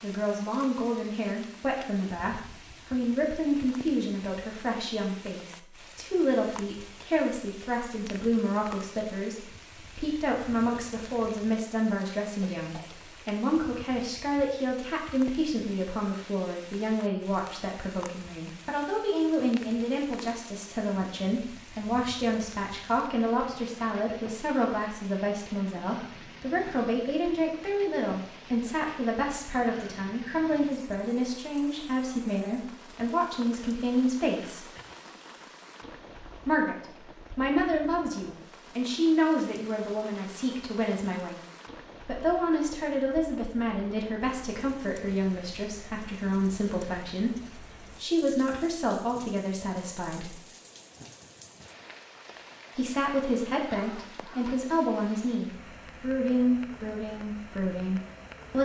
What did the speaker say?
The girl's long golden hair, wet from the bath, hung in rippling confusion about her fresh young face. Two little feet, carelessly thrust into blue morocco slippers, peeped out from amongst the folds of Miss Dunbar's dressing gown, and one coquettish scarlet heel tapped impatiently upon the floor as the young lady watched that provokingly. But although the Anglo-Indian did ample justice to the luncheon, and washed down a spatchcock and a lobster salad with several glasses of iced Moselle, the reprobate ate and drank very little, and sat for the best part of the time crumbling his bread in a strange, absent manner, and watching his companion's face. "Margaret, my mother loves you, and she knows that you are the woman I seek to win as my wife." But though honest-hearted Elizabeth Madden did her best to comfort her young mistress after her own simple fashion, she was not herself altogether satisfied. He sat with his head bent and his elbow on his knee, brooding.